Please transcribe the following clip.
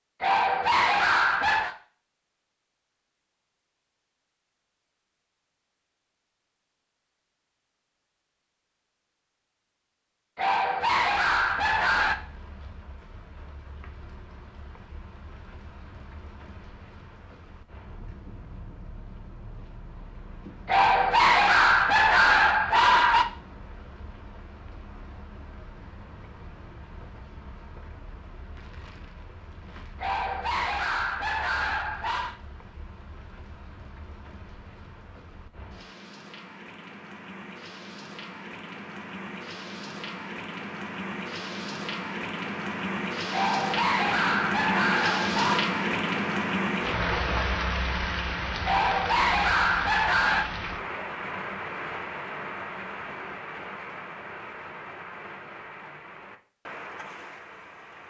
(no speech)